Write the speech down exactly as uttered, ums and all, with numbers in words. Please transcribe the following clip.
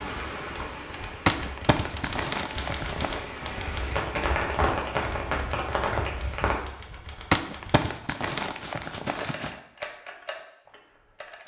(no speech)